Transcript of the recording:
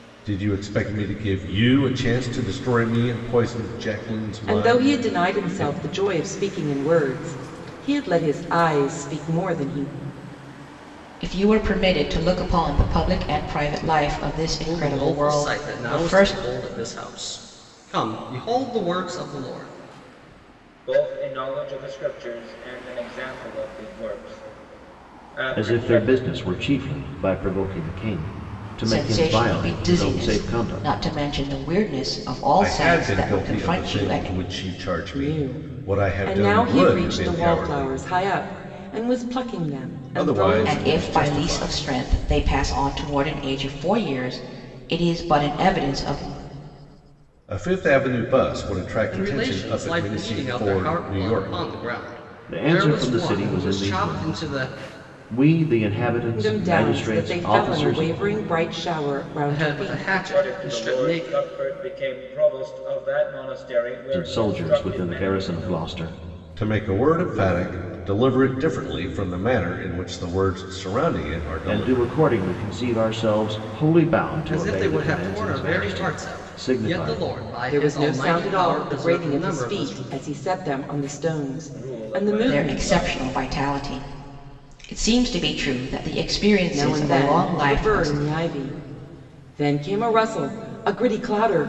Did you expect me to give you a chance to destroy me and poison Jacqueline's mind? And though he had denied himself the joy of speaking in words, he had let his eyes speak more than he. If you were permitted to look upon the public and private life of this incredible world, sight that now first behold in this house. Come, behold the works of the Lord. Both in knowledge of the Scriptures and an example of good works. As if their business were chiefly by provoking the king, to make him violate his own safe conduct. Not to mention the weirdness of all sounds that would confront you at which you charge me. What I have done now he reached the wallflowers high up, and was plucking them. And if by lease of strength they pass on toward an age of 4 years, it is but an evidence of. A Fifth Avenue bus would attract attention up at Menacing Ford, New York. The answer from the city was in these words. We, the inhabitants, magistrates, officers, a wavering bright shower round head with a hatchet and stripped naked. Cuthbert became provost of that monastery, and soldiers within the garrison of Gloucester. To make a word emphatic, deliver it differently from the manner in which the words surrounding it are delivered. And do accordingly conceive ourselves wholly bound to obey the commands of His Majesty. As if they would have torn our very hearts out. Yet the Lord, by there was no sound at all of the grating of his feet as he set them on the stones, and the movement. Their exceptional vitality. It seems to be true that the experiences of a long life bird in the ivy. Then came a rustle, a gritty clatter,